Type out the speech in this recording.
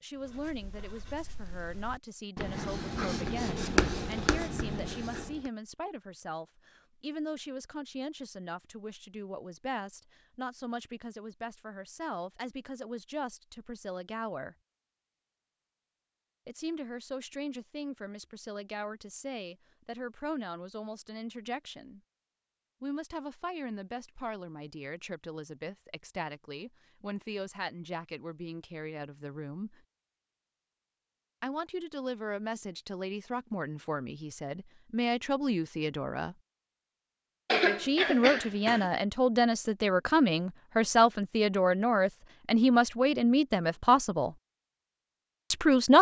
She was learning that it was best for her not to see Dennis Overcroak again, and here it seemed that she must see him in spite of herself, even though she was conscientious enough to wish to do what was best, not so much because it was best for herself as because it was just to Priscilla Gower. It seemed to her so strange a thing for Miss Priscilla Gower to say that her pronoun was almost an interjection. "We must have a fire in the best parlor, my dear," chirped Elizabeth ecstatically, when Theo's hat and jacket were being carried out of the room. "I want you to deliver a message to Lady Throckmorton for me," he said. "May I trouble you, Theodora?" She even wrote to Vienna and told Dennis that they were coming, herself and Theodora North, and he must wait and meet them if possible. "This proves nothing,"